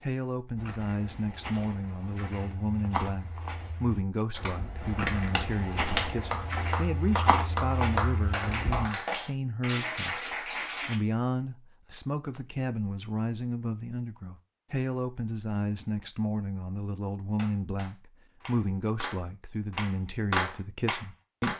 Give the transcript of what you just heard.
Hale opened his eyes next morning on the little old woman in black, moving ghost-like through the dim interior of his kitchen. They had reached the spot on the river where he had seen her at first, and beyond, the smoke of the cabin was rising above the undergrowth. Hale opened his eyes next morning on the little old woman in black, moving ghost-like through the dim interior to the kitchen.